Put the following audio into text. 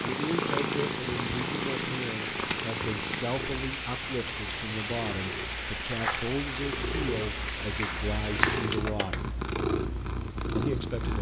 It is as if an invisible hand had been stealthily uplifted from the bottom to catch hold of their keel as it glides through the water. He expected